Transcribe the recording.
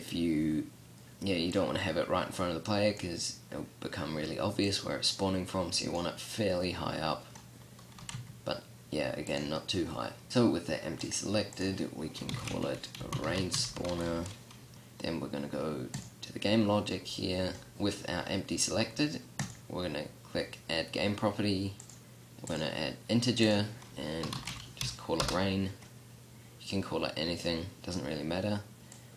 if you don't want to have it right in front of the player because it'll become really obvious where it's spawning from, so you want it fairly high up, but yeah, again, not too high. So with the empty selected, we can call it a range spawner. Then we're going to go to the game logic here. With our empty selected, we're going to click add game property. We're going to add integer and just call it rain. You can call it anything, doesn't really matter.